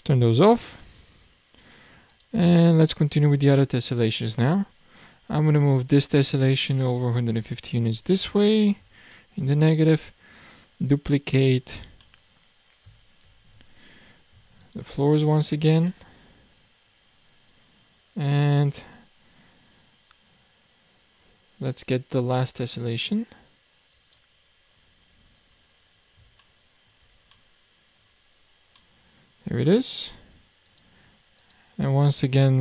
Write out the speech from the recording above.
Turn those off. And let's continue with the other tessellations now. I'm going to move this tessellation over 150 units this way in the negative. Duplicate the floors once again. And let's get the last tessellation. There it is. And once again,